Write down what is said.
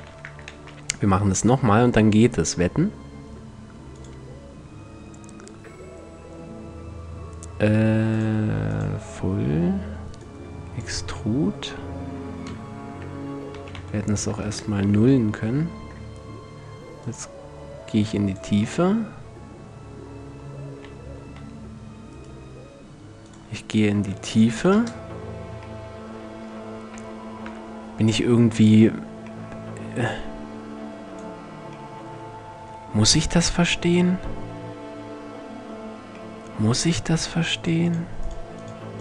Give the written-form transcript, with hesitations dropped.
Wir machen das nochmal und dann geht es. Wetten? Full. Extrude. Wir hätten es auch erstmal nullen können. Jetzt gehe ich in die Tiefe. Ich gehe in die Tiefe. Bin ich irgendwie... Muss ich das verstehen? Muss ich das verstehen?